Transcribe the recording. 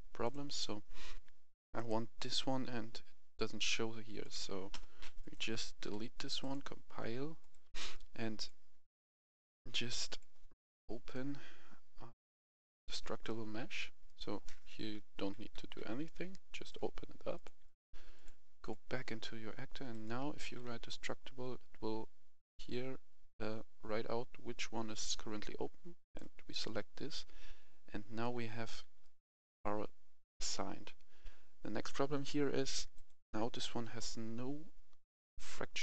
problems. So I want this one and it doesn't show here, so we just delete this one, compile, and just open destructible mesh. So here you don't need to do anything, just open it up, go back into your actor, and now if you write destructible, it will here write out which one is currently open, and we select this, and now we have our assigned. The next problem here is now this one has no fraction